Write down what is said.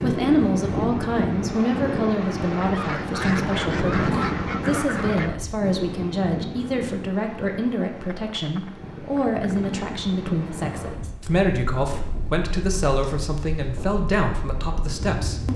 With animals of all kinds, whenever color has been modified for some special purpose, this has been, as far as we can judge, either for direct or indirect protection, or as an attraction between the sexes. Merdukov went to the cellar for something and fell down from the top of the steps.